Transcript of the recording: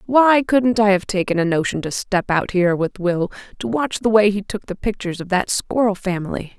Why couldn't I have taken a notion to step out here with Will to watch the way he took the pictures of that squirrel family?